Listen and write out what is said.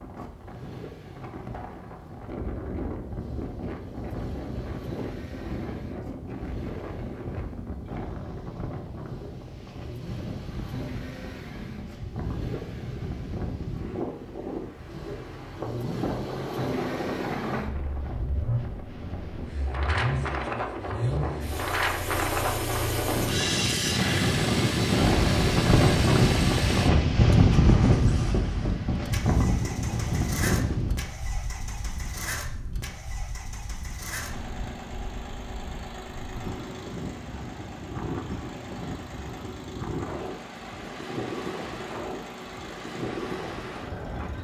(no speech)